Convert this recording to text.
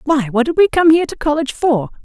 Why, what did we come here to college for?